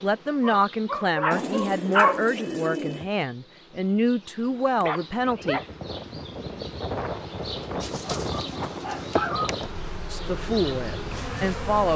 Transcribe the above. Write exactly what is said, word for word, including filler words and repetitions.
Let them knock and clamor, he had more urgent work in hand, and knew too well the penalty the fool with, and followed